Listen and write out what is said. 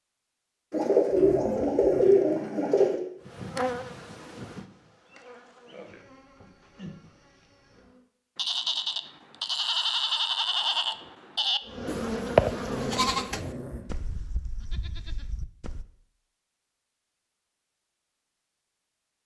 (no speech)